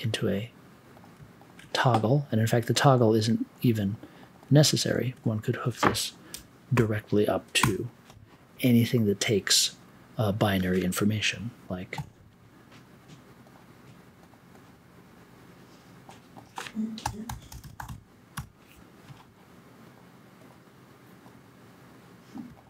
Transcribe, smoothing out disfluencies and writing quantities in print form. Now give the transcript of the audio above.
into a toggle. And in fact, the toggle isn't even necessary. One could hook this directly up to anything that takes binary information, like